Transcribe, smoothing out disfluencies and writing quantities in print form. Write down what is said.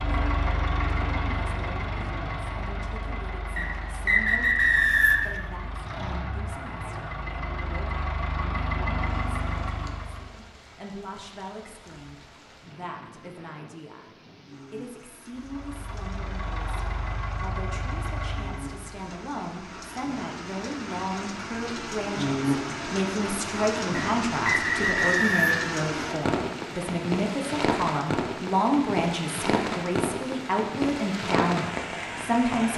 And Lashvel exclaimed, "That is an idea. It is exceedingly slender and graceful. Although trees that chance to stand alone send out very long, curved branches, making a striking contrast to the ordinary grove form. This magnificent column, long branches sweep gracefully outward and downward, sometimes